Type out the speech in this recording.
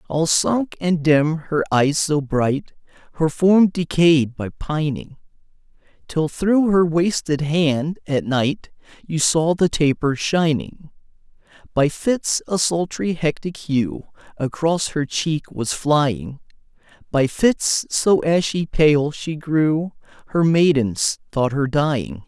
All sunk and dim, her eyes so bright, her form decayed by pining, till through her wasted hand at night you saw the taper shining. By fits a sultry hectic hue across her cheek was flying, by fits so ashy pale she grew, her maidens thought her dying.